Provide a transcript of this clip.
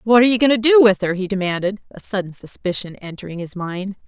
"What are you going to do with her?" he demanded, a sudden suspicion entering his mind.